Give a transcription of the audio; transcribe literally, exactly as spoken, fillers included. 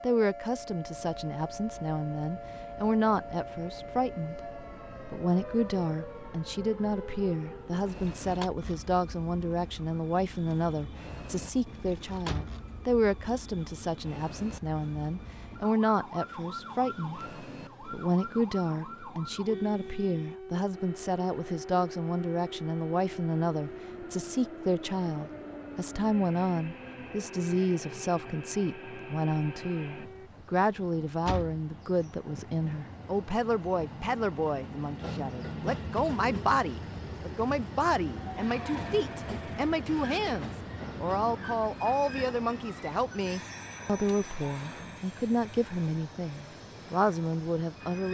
They were accustomed to such an absence now and then, and were not, at first, frightened. But when it grew dark, and she did not appear, the husband set out with his dogs in one direction and the wife in another, to seek their child. They were accustomed to such an absence now and then, and were not, at first, frightened. But when it grew dark, and she did not appear, the husband set out with his dogs in one direction and the wife in another, to seek their child. As time went on, this disease of self-conceit went on too, gradually devouring the good that was in her. "Oh, peddler boy, peddler boy," the monkey shouted, "let go my body! Let go my body, and my two feet, and my two hands, or I'll call all the other monkeys to help me." While they were poor, and could not give her many things, Rosamond would have utterly